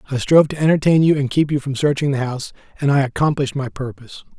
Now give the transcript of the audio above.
I strove to entertain you and keep you from searching the house, and I accomplished my purpose.